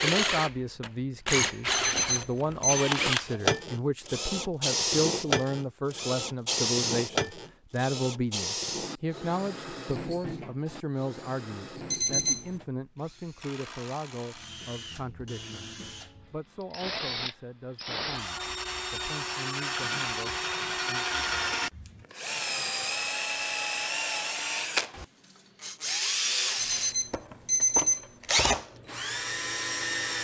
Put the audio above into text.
The most obvious of these cases is the one already considered, in which the people have still to learn the first lesson of civilization, that of obedience. He acknowledged the force of Mr. Mill's argument that the infinite must include a farrago of contradiction. But so also, he said, does the Frenchman. The Frenchman used the handle.